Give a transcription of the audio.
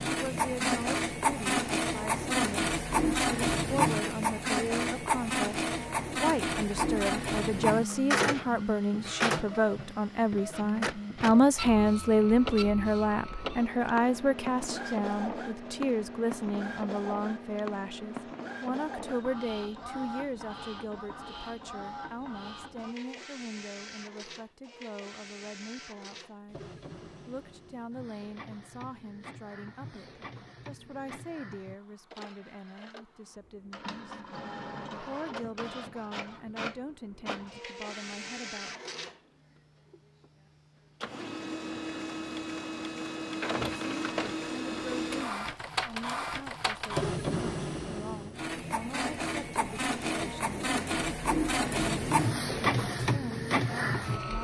was the acknowledged duty by Simon to move forward on her career of conquest, quite undisturbed by the jealousies and heartburnings she provoked on every side. Alma's hands lay limply in her lap, and her eyes were cast down, with tears glistening on the long fair lashes. One October day, 2 years after Gilbert's departure, Alma, standing at her window in the reflected glow of a red maple outside, looked down the lane and saw him striding up it. "Just what I say, dear," responded Emma with deceptive meekness. "Poor Gilbert is gone, and I don't intend to bother my head about it."